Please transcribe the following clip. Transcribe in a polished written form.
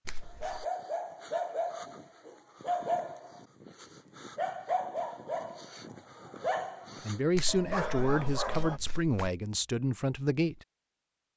And very soon afterward his covered spring wagon stood in front of the gate.